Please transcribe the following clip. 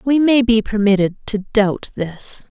We may be permitted to doubt this.